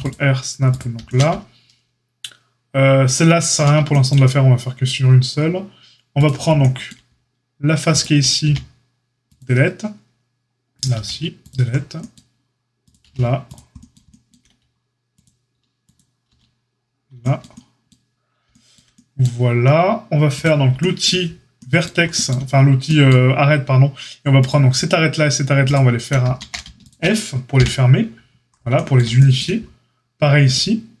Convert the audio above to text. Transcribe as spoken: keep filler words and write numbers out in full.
R, snap, donc là. Euh, Celle-là, ça sert à rien pour l'instant de la faire, on va faire que sur une seule. On va prendre donc la face qui est ici, delete. Là aussi, delete. Là. Là. Voilà. On va faire donc l'outil vertex, enfin l'outil euh, arête, pardon. Et on va prendre donc cette arête-là et cette arête-là, on va les faire un F pour les fermer. Voilà, pour les unifier. Pareil ici.